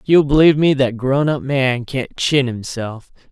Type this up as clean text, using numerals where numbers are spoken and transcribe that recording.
You'll believe me, that grown-up man can't chin himself.